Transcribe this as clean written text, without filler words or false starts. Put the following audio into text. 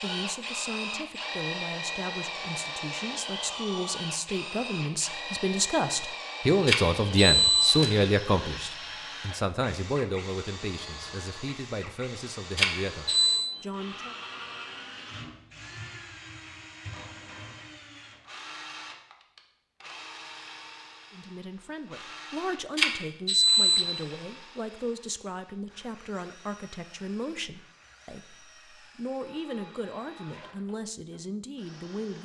The use of the scientific bill by established institutions like schools and state governments has been discussed. He only thought of the end, so nearly accomplished. And sometimes he boiled over with impatience, as if heated by the furnaces of the Henrietta. John intimate and friendly. Large undertakings might be underway, like those described in the chapter on architecture in motion. Nor even a good argument, unless it is indeed the winged